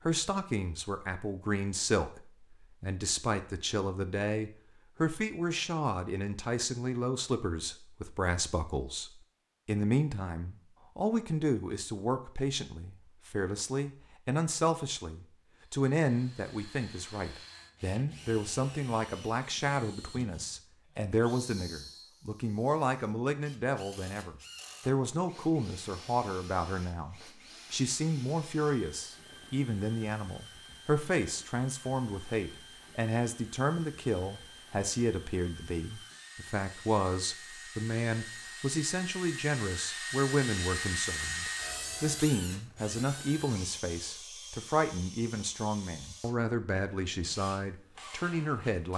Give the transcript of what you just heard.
Her stockings were apple green silk, and despite the chill of the day, her feet were shod in enticingly low slippers with brass buckles. In the meantime, all we can do is to work patiently, fearlessly, and unselfishly to an end that we think is right. Then there was something like a black shadow between us, and there was the nigger, looking more like a malignant devil than ever. There was no coolness or hauteur about her now. She seemed more furious, even than the animal, her face transformed with hate, and as determined to kill as he had appeared to be. The fact was, the man was essentially generous where women were concerned. This being has enough evil in his face to frighten even a strong man. Oh, rather badly she sighed, turning her head like